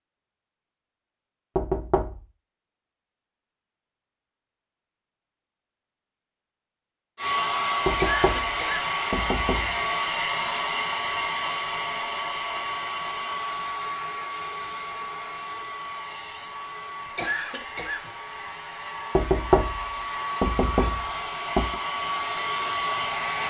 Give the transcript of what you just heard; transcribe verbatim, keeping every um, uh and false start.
(no speech)